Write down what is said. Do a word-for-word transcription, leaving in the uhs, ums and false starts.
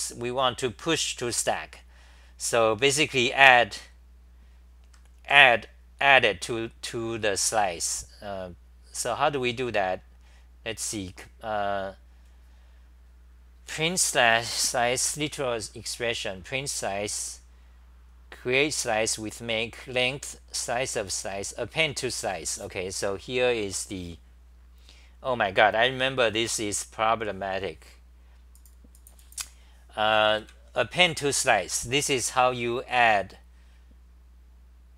we want to push to stack. So basically add add add it to to the slice. Uh, so how do we do that? Let's see. Uh, print slash slice literal expression. Print slice. Create slice with make length slice of slice. Append to slice. Okay. So here is the. Oh my God! I remember this is problematic. Uh, append to slice. This is how you add